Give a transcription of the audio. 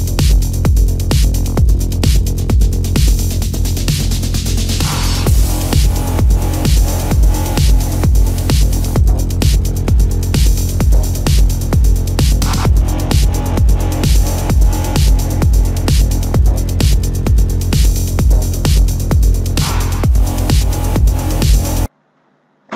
(no speech)